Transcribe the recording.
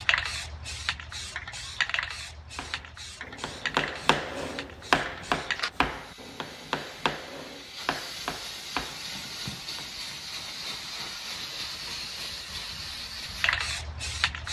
(no speech)